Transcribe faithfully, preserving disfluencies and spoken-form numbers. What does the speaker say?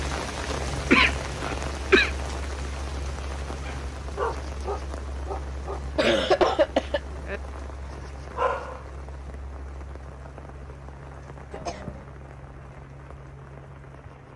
(no speech)